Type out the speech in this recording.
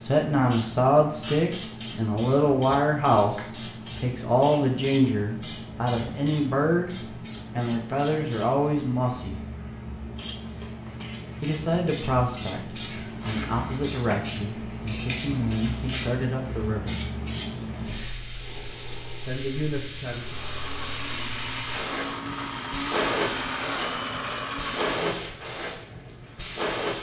Setting on a solid stick in a little wire house takes all the ginger out of any bird, and their feathers are always mussy. He decided to prospect in the opposite direction, and taking wind, he started up the river. Time to do this time.